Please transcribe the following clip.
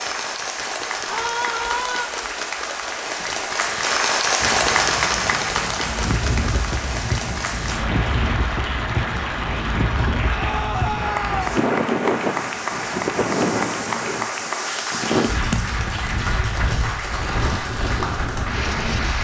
(no speech)